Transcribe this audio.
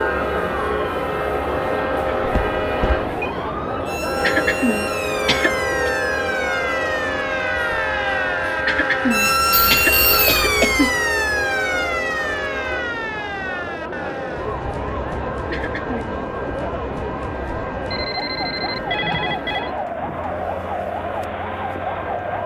(no speech)